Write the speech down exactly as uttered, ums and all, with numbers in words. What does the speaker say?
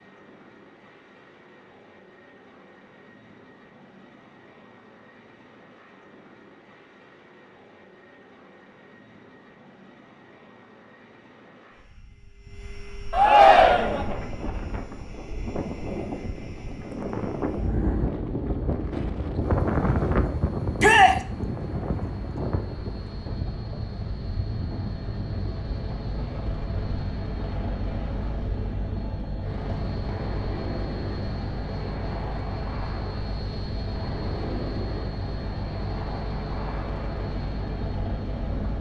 (no speech)